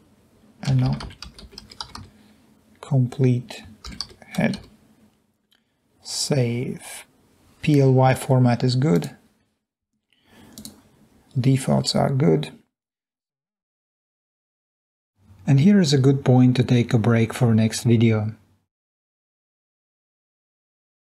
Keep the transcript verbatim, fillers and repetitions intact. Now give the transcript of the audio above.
and now complete head. Save. P L Y format is good. Defaults are good. And here is a good point to take a break for next video.